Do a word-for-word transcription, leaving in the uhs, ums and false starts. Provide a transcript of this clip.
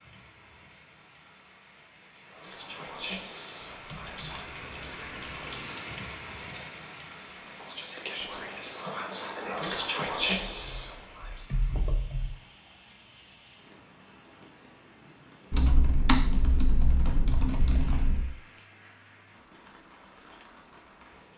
(no speech)